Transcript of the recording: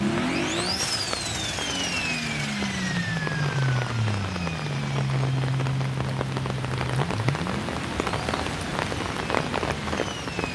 (no speech)